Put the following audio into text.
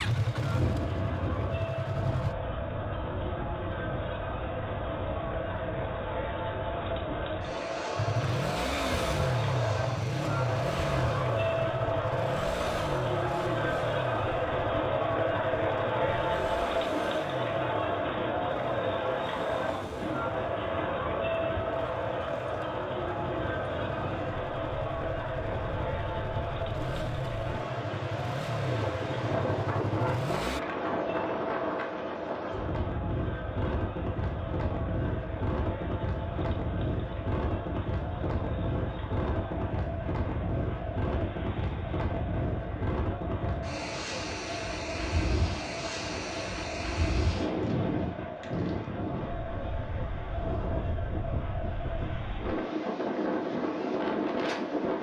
(no speech)